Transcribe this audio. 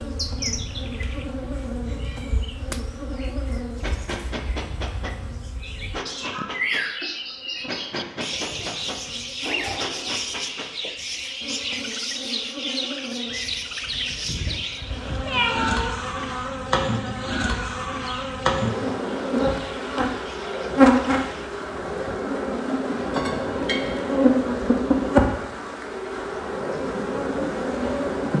(no speech)